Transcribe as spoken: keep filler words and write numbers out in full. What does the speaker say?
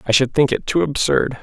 I should think it too absurd.